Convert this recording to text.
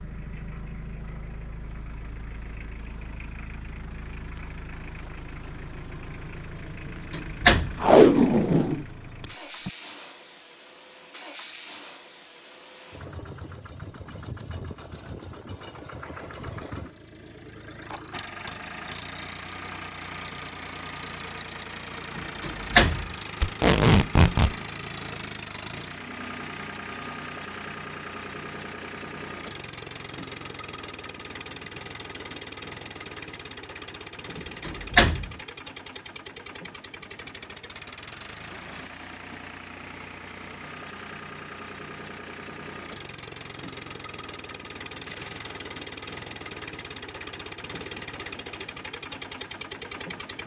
(no speech)